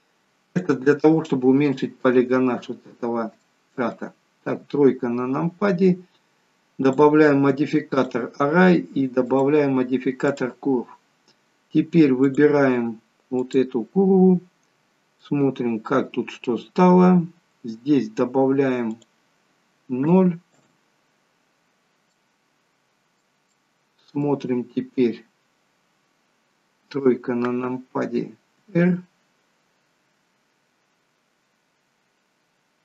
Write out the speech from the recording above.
Это для того, чтобы уменьшить полигонаж вот этого хата. Так, тройка на нампаде. Добавляем модификатор Array и добавляем модификатор Curve. Теперь выбираем вот эту курву. Смотрим, как тут что стало. Здесь добавляем 0. Смотрим теперь. Тройка на нампаде R.